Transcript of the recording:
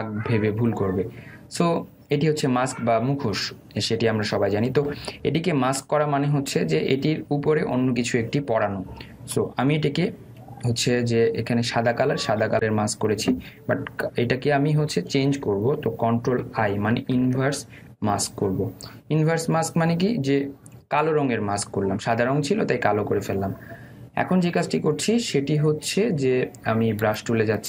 ভেবে ভুল করবে। সো এটি হচ্ছে মাস্ক বা মুখোশ, সেটি আমরা সবাই জানি। তো এটিকে মাস্ক করা মানে হচ্ছে যে এটির উপরে অন্য কিছু একটি পরানো। সো আমি এটিকে হচ্ছে যে এখানে সাদা কালারের মাস্ক করেছি, বাট এটাকে আমি হচ্ছে চেঞ্জ করব। তো Ctrl+I মানে ইনভার্স মাস্ক করব। ইনভার্স মাস্ক মানে কি, যে কালো রঙের মাস্ক করলাম, সাদা রং ছিল তাই কালো করে ফেললাম। এখন যে কাজটি করছি সেটি হচ্ছে যে আমি ব্রাশ টুলে যাচ্ছি,